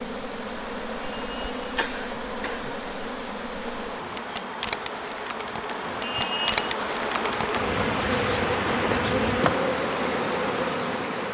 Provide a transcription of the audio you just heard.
(no speech)